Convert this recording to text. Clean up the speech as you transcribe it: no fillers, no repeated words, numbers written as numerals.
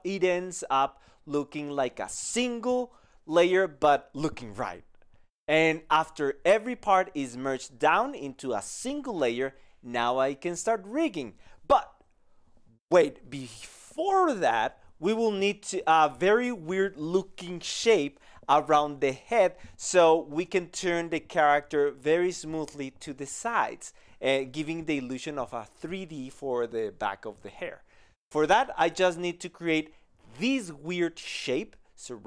it ends up looking like a single layer but looking right. And after every part is merged down into a single layer, now I can start rigging. But wait, before that, we will need a very weird looking shape around the head so we can turn the character very smoothly to the sides, giving the illusion of a 3D for the back of the hair. For that, I just need to create this weird shape. So